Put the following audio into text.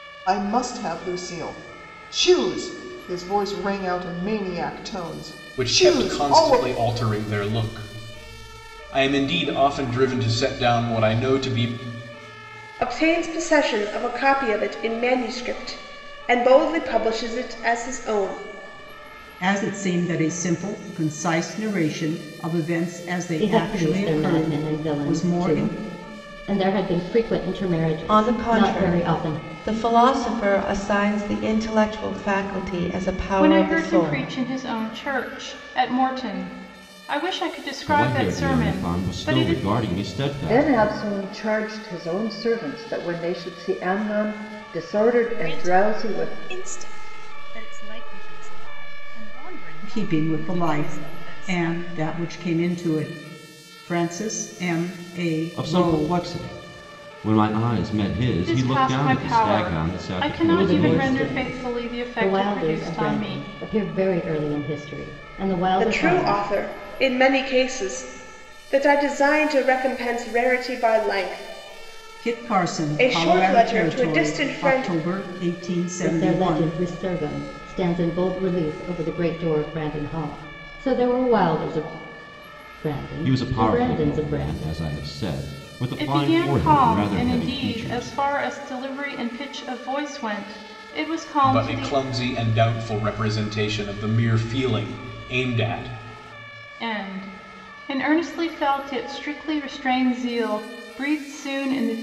I must have Lucille. Choose! His voice rang out in maniac tones. Which kept constantly altering their look. I am indeed often driven to set down what I know to be... Obtains possession of a copy of it in manuscript, and boldly publishes it as his own. As it seemed that a simple, concise narration of events as they actually occurred was more... And there had been frequent intermarriages. On the contrary, not very often. The philosopher assigns the intellectual faculty as a power of the soul. When I heard him preach in his own church, at Morton, I wish I could describe that sermon, but it regarding me steadfast. Then Absalom charged his own servants that when they should see Amnon disordered and drowsy with instant that it's likely he was alive and wandering, keeping with the life and that which came into it. Francis M.A. Of some perplexity. When my eyes met his, he looked down at the stag-hound that sat. I cannot even render faithfully the effect it produced on me. Appeared very early in history, and the true author, in many cases, that are designed to recompense rarity by length. Kit Carson, a short letter to a distant friend, October 1871. Their legend, Resurgam, stands in bold relief over the great door of Brandon Hall. So there were Wilders of Brandon. He was a powerful man, as I have said, with a fine forehead and rather heavy features. As far as delivery and pitch of voice went, it was calm. But a clumsy and doubtful representation of the mere feeling aimed at. And earnestly felt yet strictly restrained zeal breathed soon in the